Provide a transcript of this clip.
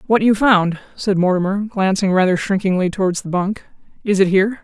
"What you found," said Mortimer, glancing rather shrinkingly towards the bunk. "Is it here?"